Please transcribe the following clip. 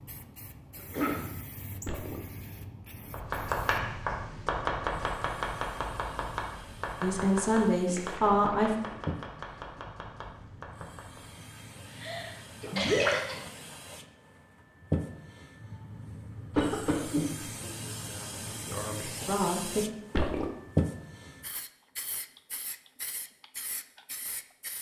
I spend Sundays